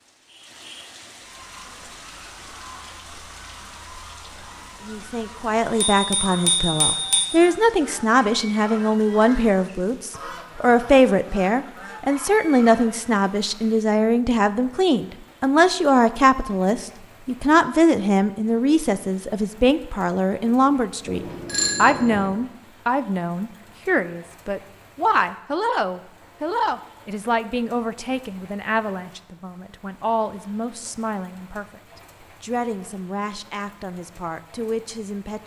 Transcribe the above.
He sank quietly back upon his pillow. There is nothing snobbish in having only one pair of boots, or a favorite pair, and certainly nothing snobbish in desiring to have them cleaned. Unless you are a capitalist, you cannot visit him in the recesses of his bank parlor in Lombard Street. I've known. Curious, but why? Hello! It is like being overtaken with an avalanche at the moment when all is most smiling and perfect. Dreading some rash act on his part, to which his impetuous